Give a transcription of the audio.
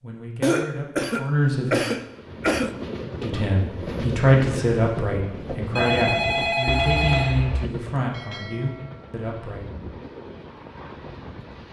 When we gathered up the corners of the tent, he tried to sit upright and cried out, "You're taking me to the front, aren't you? Sit upright."